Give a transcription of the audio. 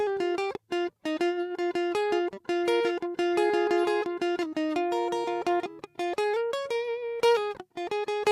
(no speech)